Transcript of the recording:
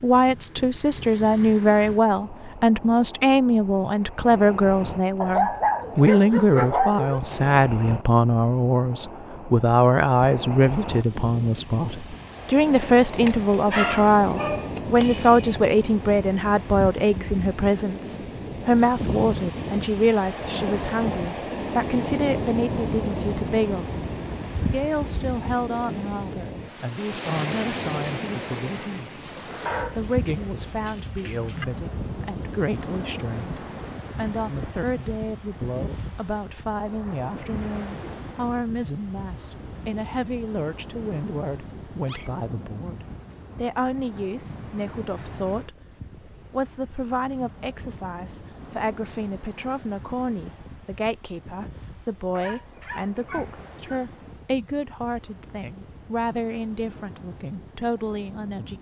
Wyatt's two sisters I knew very well, and most amiable and clever girls they were. We lingered a while sadly upon our oars, with our eyes riveted upon the spot. During the first interval of her trial, when the soldiers were eating bread and hard-boiled eggs in her presence, her mouth watered, and she realized she was hungry, but considered it beneath her dignity to beg of them. The gale still held on, however, and we saw no signs of its abating. The rigging was found to be ill-fitting and greatly strained, and on the third day of the blow, about 5 in the afternoon, our mizzen-mast, in a heavy lurch to windward, went by the board. Their only use, Nekhludoff thought, was the providing of exercise for Agrafena Petrovna Korney, the gatekeeper, the boy, and the cook. A good-hearted thing, rather indifferent-looking, totally uneducated.